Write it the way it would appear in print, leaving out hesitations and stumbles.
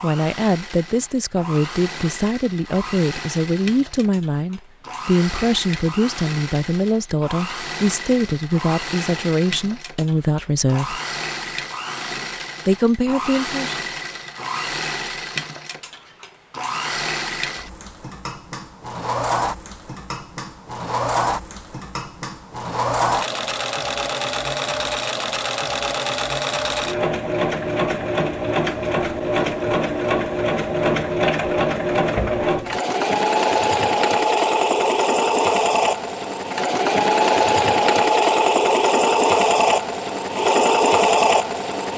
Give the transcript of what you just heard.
While I add that this discovery did decidedly operate as a relief to my mind, the impression produced on me by the miller's daughter is stated without exaggeration and without reserve. They compared the impression.